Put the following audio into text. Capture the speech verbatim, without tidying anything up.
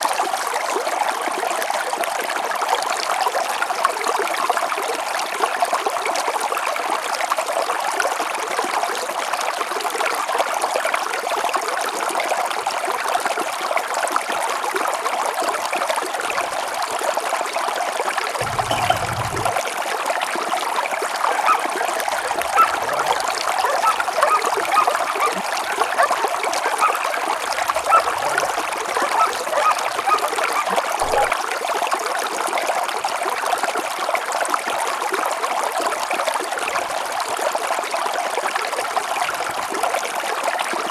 (no speech)